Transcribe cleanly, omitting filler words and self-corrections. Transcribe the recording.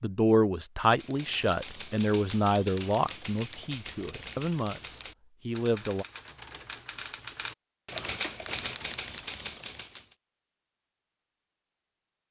The door was tightly shut, and there was neither lock nor key to it. 7 months, he lived a life.